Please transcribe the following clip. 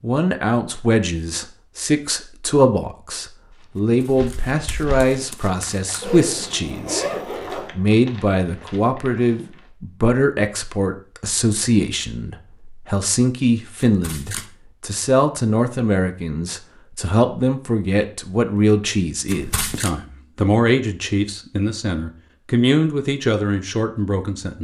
1-ounce wedges, 6 to a box, labeled pasteurized processed Swiss cheese, made by the Cooperative Butter Export Association, Helsinki, Finland, to sell to North Americans to help them forget what real cheese is. The more aged chiefs in the center communed with each other in short and broken sentences.